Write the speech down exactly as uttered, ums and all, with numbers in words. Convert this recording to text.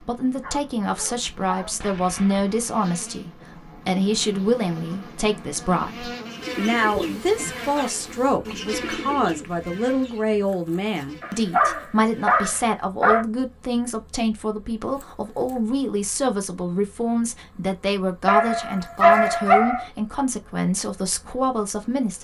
But in the taking of such bribes there was no dishonesty, and he should willingly take this bribe. Now, this false stroke was caused by the little grey old man. Indeed, might it not be said of all the good things obtained for the people, of all really serviceable reforms, that they were gathered and garnered home in consequence of the squabbles of ministers?